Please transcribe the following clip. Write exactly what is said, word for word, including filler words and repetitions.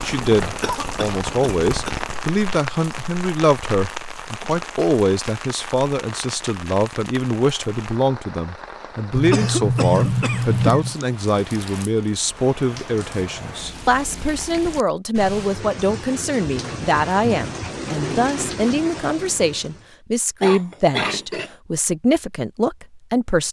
she did, almost always, believe that Henry loved her, and quite always that his father and sister loved and even wished her to belong to them. And believing so far, her doubts and anxieties were merely sportive irritations. Last person in the world to meddle with what don't concern me, that I am. And thus, ending the conversation, Miss Greeb vanished, with significant look and personal.